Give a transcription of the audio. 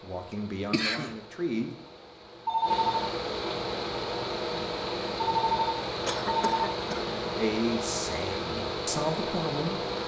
walking beyond the line of tree. A sand. Solve the problem.